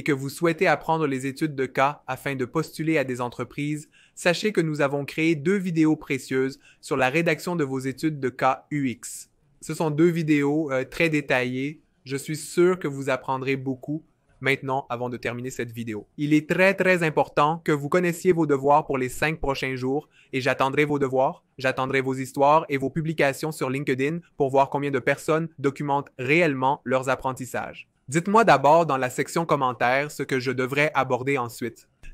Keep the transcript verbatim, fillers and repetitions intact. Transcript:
et que vous souhaitez apprendre les études de cas afin de postuler à des entreprises, sachez que nous avons créé deux vidéos précieuses sur la rédaction de vos études de cas U X. Ce sont deux vidéos euh, très détaillées. Je suis sûr que vous apprendrez beaucoup maintenant avant de terminer cette vidéo. Il est très très important que vous connaissiez vos devoirs pour les cinq prochains jours et j'attendrai vos devoirs, j'attendrai vos histoires et vos publications sur LinkedIn pour voir combien de personnes documentent réellement leurs apprentissages. Dites-moi d'abord dans la section commentaires ce que je devrais aborder ensuite.